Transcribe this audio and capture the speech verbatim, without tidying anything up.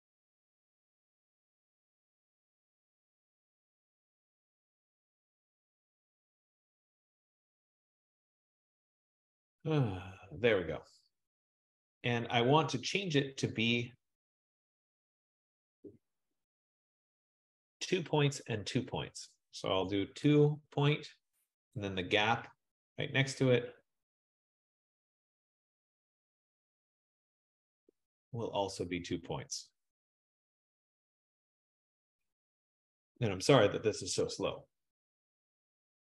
There we go. And I want to change it to be two points and two points. So I'll do two point and then the gap right next to it will also be two points. And I'm sorry that this is so slow.